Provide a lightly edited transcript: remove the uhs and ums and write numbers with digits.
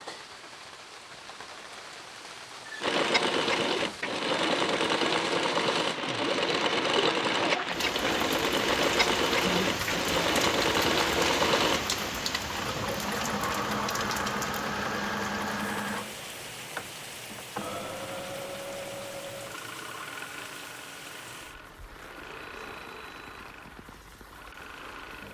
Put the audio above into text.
(no speech)